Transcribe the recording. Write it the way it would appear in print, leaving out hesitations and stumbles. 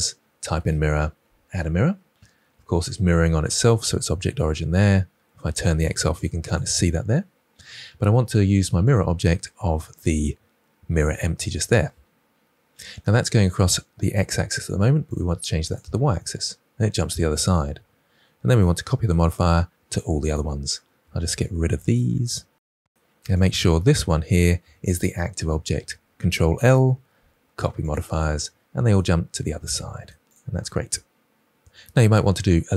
type in mirror, add a mirror. Of course, it's mirroring on itself, so it's object origin there. If I turn the X off, you can kind of see that there. But I want to use my mirror object of the mirror empty just there. Now that's going across the X-axis at the moment, but we want to change that to the Y-axis. And it jumps to the other side. And then we want to copy the modifier to all the other ones. I'll just get rid of these and make sure this one here is the active object. Control L, copy modifiers, and they all jump to the other side. And that's great. Now you might want to do a